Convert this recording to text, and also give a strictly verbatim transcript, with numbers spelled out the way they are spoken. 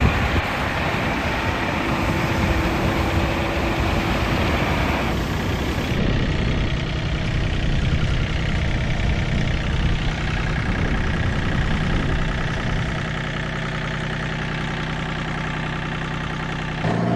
(no speech)